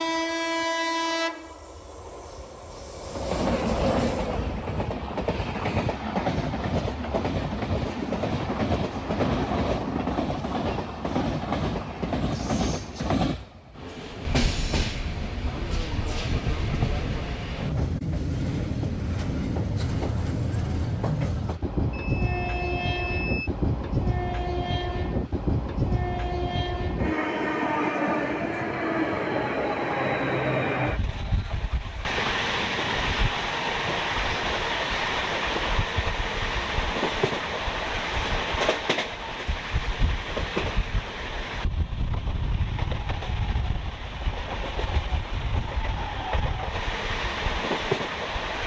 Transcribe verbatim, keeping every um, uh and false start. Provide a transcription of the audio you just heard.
(no speech)